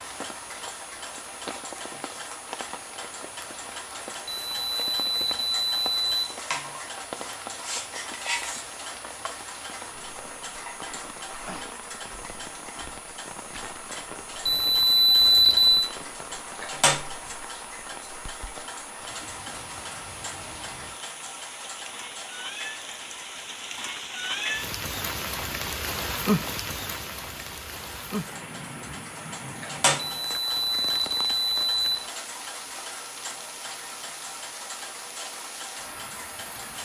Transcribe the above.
(no speech)